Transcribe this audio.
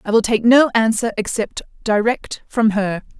I will take no answer except direct from her.